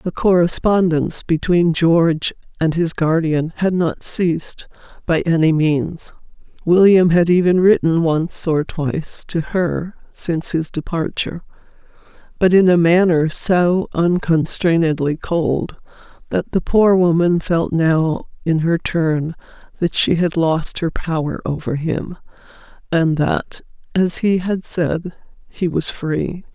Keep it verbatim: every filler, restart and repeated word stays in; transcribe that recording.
The correspondence between George and his guardian had not ceased by any means. William had even written once or twice to her since his departure, but in a manner so unconstrainedly cold that the poor woman felt now in her turn that she had lost her power over him, and that, as he had said, he was free.